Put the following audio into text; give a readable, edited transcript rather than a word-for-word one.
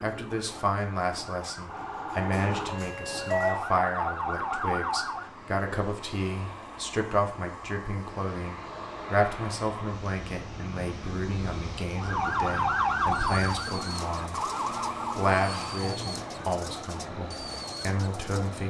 After this fine last lesson, I managed to make a small fire out of wet twigs, got a cup of tea, stripped off my dripping clothing, wrapped myself in a blanket, and lay brooding on the gains of the day and plans for tomorrow. Glad, rich, and always comfortable. Animal totem